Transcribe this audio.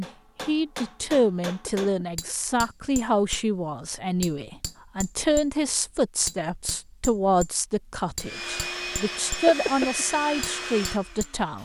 He determined to learn exactly how she was anyway, and turned his footsteps towards the cottage, which stood on a side street of the town.